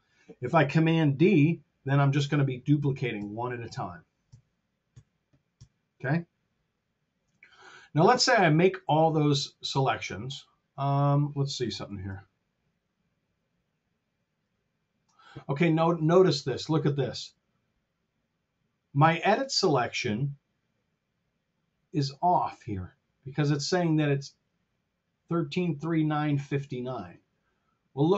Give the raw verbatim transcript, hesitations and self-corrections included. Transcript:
If I Command D, then I'm just going to be duplicating one at a time. Okay? Now let's say I make all those selections. Um, let's see something here. Okay, no, notice this. Look at this. My edit selection is off here because it's saying that it's thirteen three nine fifty-nine. Well, look.